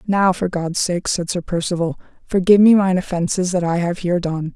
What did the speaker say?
"Now, for God's sake," said Sir Percival, "forgive me mine offences that I have here done."